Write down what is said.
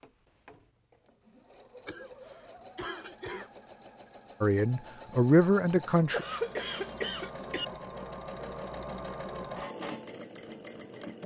A river and a country.